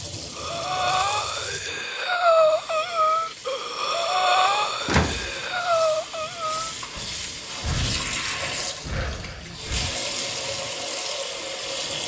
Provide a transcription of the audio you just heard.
(no speech)